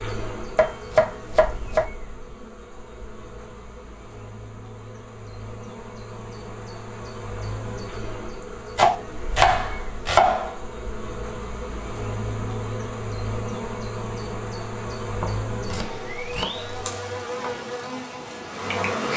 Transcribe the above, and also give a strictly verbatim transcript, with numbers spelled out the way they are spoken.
(no speech)